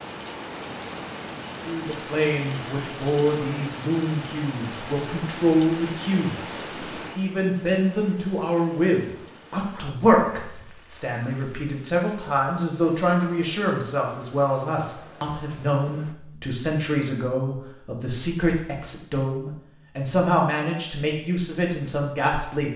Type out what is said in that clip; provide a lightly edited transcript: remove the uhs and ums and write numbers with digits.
The flames which bore these moon cubes will control the cubes, even bend them to our will. Up to work, Stanley repeated several times, as though trying to reassure himself as well as us. Not have known, 2 centuries ago, of the secret exit dome, and somehow managed to make use of it in some ghastly